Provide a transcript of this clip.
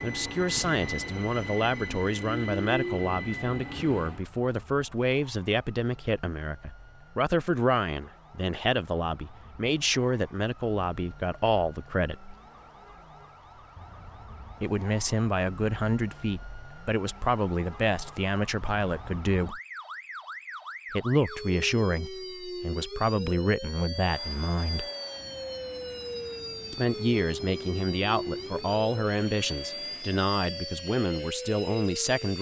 An obscure scientist in one of the laboratories run by the medical lobby found a cure before the first waves of the epidemic hit America. Rutherford Ryan, then head of the lobby, made sure that medical lobby got all the credit. It would miss him by a good 100 feet, but it was probably the best the amateur pilot could do. It looked reassuring, and was probably written with that in mind. Spent years making him the outlet for all her ambitions, denied because women were still only second